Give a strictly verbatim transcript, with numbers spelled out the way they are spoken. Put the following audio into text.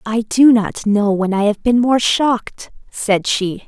"I do not know when I have been more shocked," said she.